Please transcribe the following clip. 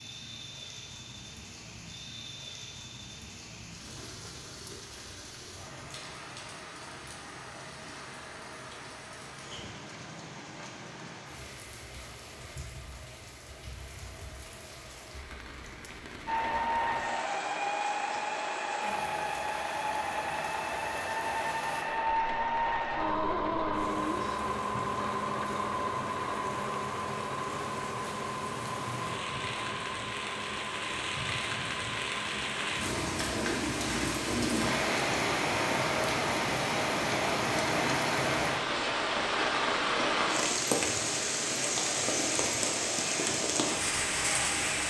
(no speech)